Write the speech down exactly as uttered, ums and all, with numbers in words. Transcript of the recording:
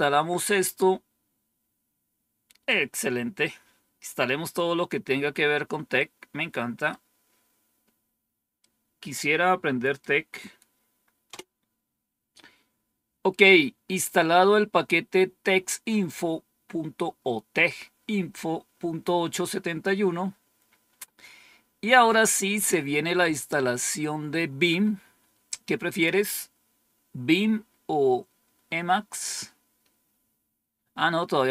instalamos esto. Excelente. Instalemos todo lo que tenga que ver con Tech. Me encanta. Quisiera aprender Tech. Ok, instalado el paquete texinfo punto o texinfo punto ochocientos setenta y uno. Y ahora sí se viene la instalación de Vim. ¿Qué prefieres? ¿Vim o Emacs? Ah, no, todavía